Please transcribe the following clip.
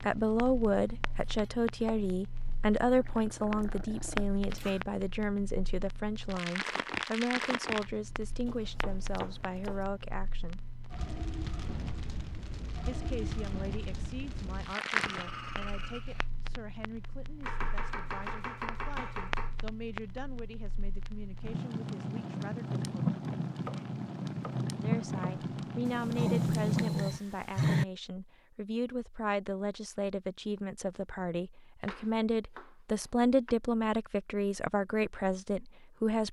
at Belleau Wood, at Château-Thierry, and other points along the deep salient made by the Germans into the French line, American soldiers distinguished themselves by heroic action. This case, young lady, exceeds my artful deal, and I take it Sir Henry Clinton is the best advisor he can apply to, though Major Dunwoody has made the communication with his leech rather difficult. On their side, renominated President Wilson by acclamation, reviewed with pride the legislative achievements of the party, and commended the splendid diplomatic victories of our great President, who has